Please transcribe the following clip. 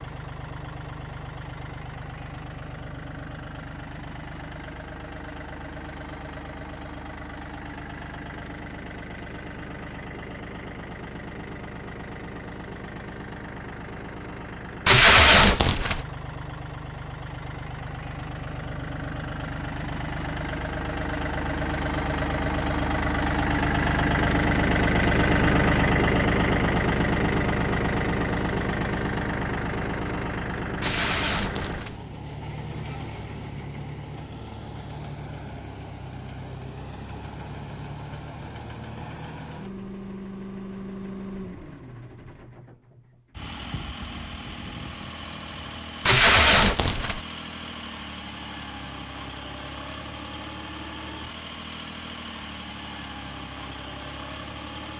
(no speech)